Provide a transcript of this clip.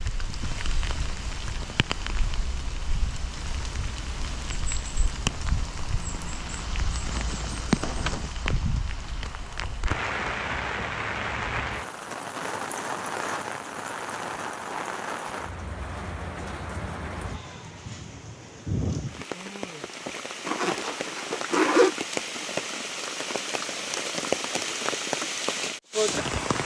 (no speech)